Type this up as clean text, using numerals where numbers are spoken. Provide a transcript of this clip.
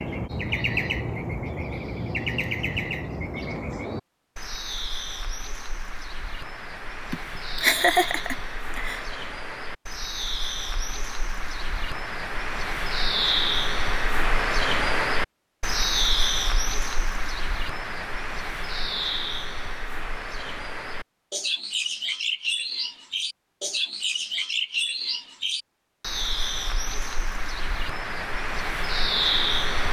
(no speech)